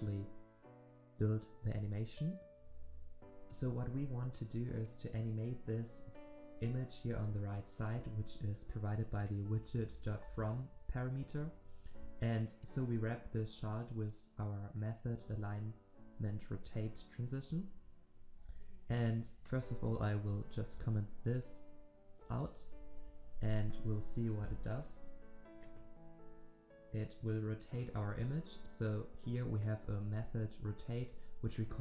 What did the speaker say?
actually build the animation. So what we want to do is to animate this image here on the right side, which is provided by the widget.from parameter. And so we wrap this shard with our method alignment rotate transition. And first of all, I will just comment this out and we'll see what it does. It will rotate our image. So here we have a method rotate, which we call